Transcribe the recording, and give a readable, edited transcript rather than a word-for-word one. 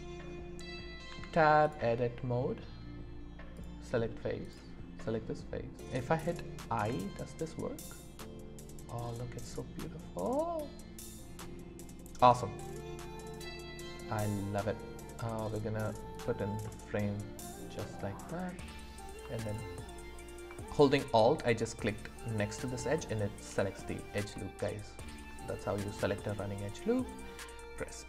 Tab edit mode, select face, select this face. If I hit I, does this work? Oh, look, it's so beautiful. Awesome. I love it. We're gonna put in the frame just like that, and then holding Alt, I just clicked next to this edge and it selects the edge loop, guys. That's how you select a running edge loop. Press